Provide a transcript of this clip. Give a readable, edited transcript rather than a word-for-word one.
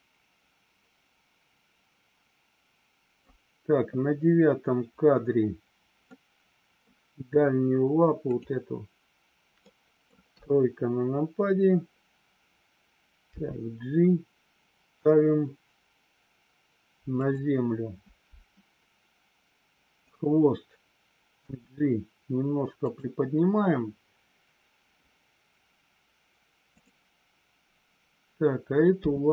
Так, на 9-м кадре дальнюю лапу, вот эту, тройка на нампаде. Так, G ставим на землю. Хвост G немножко приподнимаем. Так, а эту